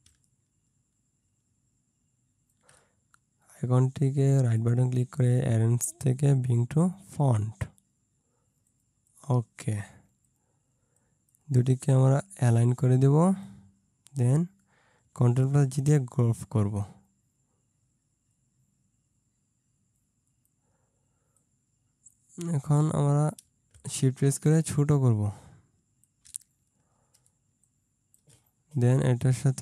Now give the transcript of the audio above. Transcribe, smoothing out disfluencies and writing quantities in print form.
আইকনটিকে right button click করে arrange থেকে ব্রিং টু ফন্ট। ওকে, দুটিকে আমরা অ্যালাইন করে দেব, দেন কন্ট্রোল+G দিয়ে গ্রুপ করব। এখন আমরা শিফট প্রেস করে ছোট করব, দেন এটার সাথে